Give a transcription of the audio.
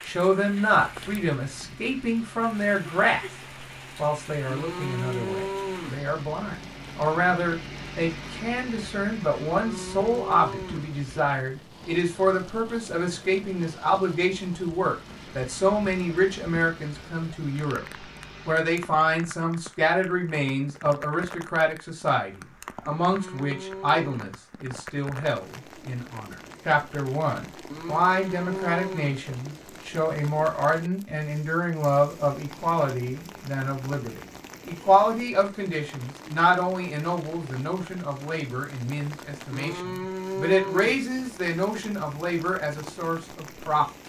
Show them not freedom escaping from their grasp, whilst they are looking another way. They are blind. Or rather, they can discern but one sole object to be desired. It is for the purpose of escaping this obligation to work that so many rich Americans come to Europe, where they find some scattered remains of aristocratic society, amongst which idleness is still held in honor. Chapter 1. Why democratic nations show a more ardent and enduring love of equality than of liberty. Equality of conditions not only ennobles the notion of labor in men's estimation, but it raises the notion of labor as a source of profit.